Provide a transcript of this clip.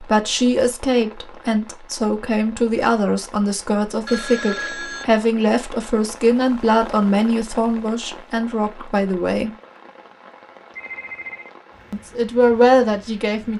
But she escaped, and so came to the others on the skirts of the thicket, having left of her skin and blood on many a thorn bush and rock by the way. It were well that ye gave me